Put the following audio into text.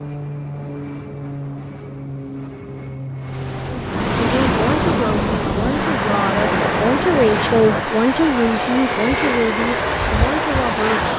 Today, one to Rosie, one to Rada, one to Rachel, one to Ruthie, one to Ruby, and one to Roberta.